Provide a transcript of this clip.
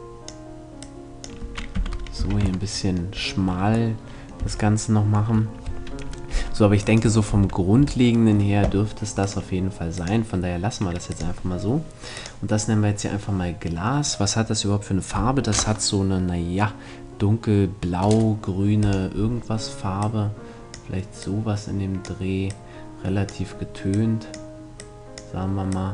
So, hier ein bisschen schmal das Ganze noch machen. So, aber ich denke, so vom Grundlegenden her dürfte es das auf jeden Fall sein. Von daher lassen wir das jetzt einfach mal so. Und das nennen wir jetzt hier einfach mal Glas. Was hat das überhaupt für eine Farbe? Das hat so eine, naja, dunkelblau, grüne, irgendwas Farbe. Vielleicht sowas in dem Dreh. Relativ getönt, sagen wir mal.